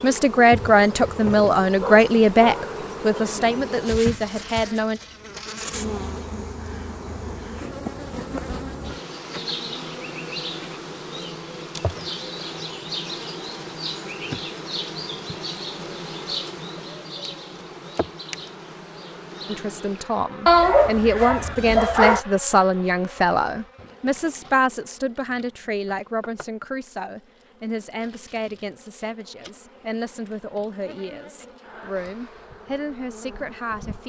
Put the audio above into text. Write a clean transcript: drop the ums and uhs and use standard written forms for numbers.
Mr. Gradgrind took the mill owner greatly aback with the statement that Louisa had no interest in Tom, and he at once began to flatter the sullen young fellow. Mrs. Sparsit stood behind a tree like Robinson Crusoe in his ambuscade against the savages, and listened with all her ears. Hid in her secret heart a